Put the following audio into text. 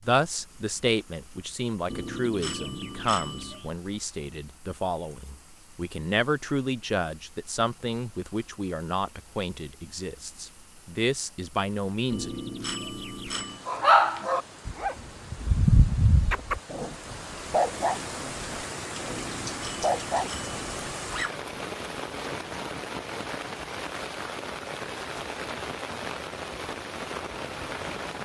Thus, the statement, which seemed like a truism, becomes, when restated, the following. We can never truly judge that something with which we are not acquainted exists. This is by no means